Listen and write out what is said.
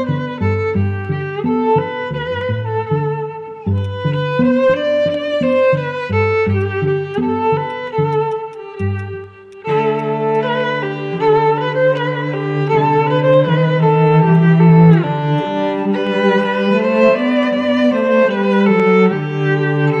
(no speech)